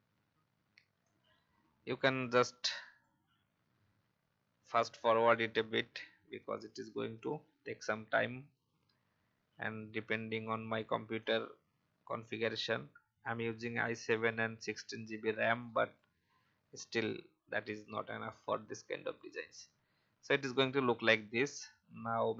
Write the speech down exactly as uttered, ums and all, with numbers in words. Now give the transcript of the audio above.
You can just fast forward it a bit because it is going to take some time, and depending on my computer configuration, I'm using i seven and sixteen G B RAM, but still that is not enough for this kind of designs. So it is going to look like this. Now